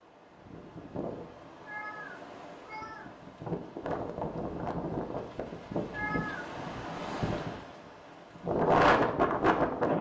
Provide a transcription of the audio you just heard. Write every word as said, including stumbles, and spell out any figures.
(no speech)